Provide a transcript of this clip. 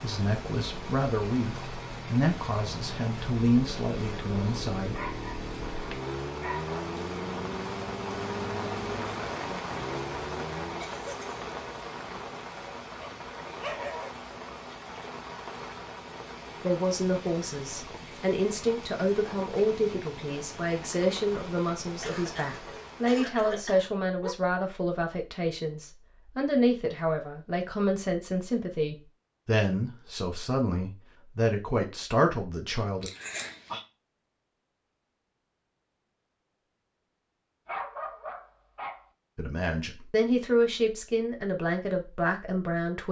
His neck was rather weak, and that caused his head to lean slightly to one side. There was in the horses an instinct to overcome all difficulties by exertion of the muscles of his back. Lady Tallant's social manner was rather full of affectations. Underneath it, however, lay common sense and sympathy. Then, so suddenly, that it quite startled the child. Could imagine. Then he threw a sheepskin and a blanket of black and brown